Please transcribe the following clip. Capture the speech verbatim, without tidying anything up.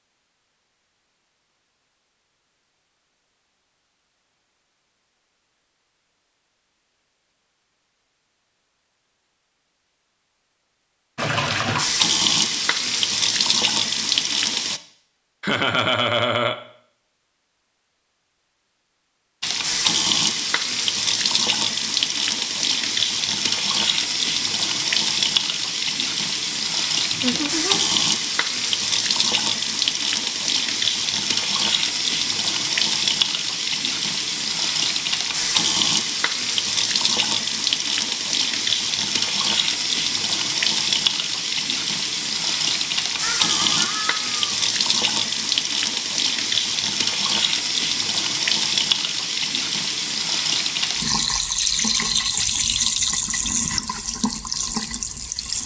(no speech)